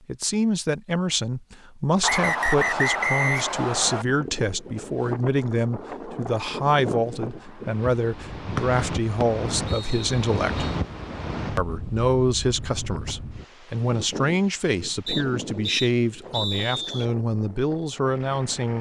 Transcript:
It seems that Emerson must have put his cronies to a severe test before admitting them to the high-vaulted and rather drafty halls of his intellect. Barber knows his customers, and when a strange face appears to be shaved on the afternoon when the bills are announcing